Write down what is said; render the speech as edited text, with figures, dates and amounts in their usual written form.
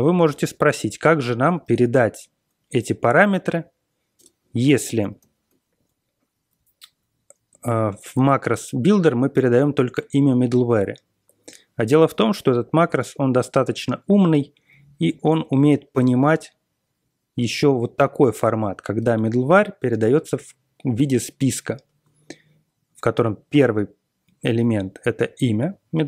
Вы можете спросить, как же нам передать эти параметры, если в макрос builder мы передаем только имя middleware. А дело в том, что этот макрос, он достаточно умный, и он умеет понимать еще вот такой формат, когда middleware передается в виде списка, в котором первый элемент – это имя